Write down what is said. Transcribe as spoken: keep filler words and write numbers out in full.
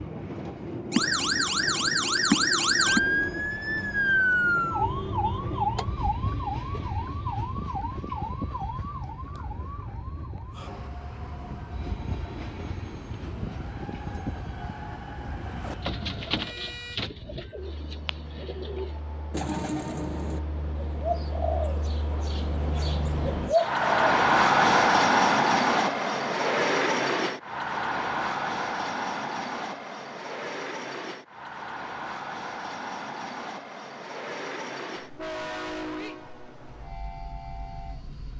(no speech)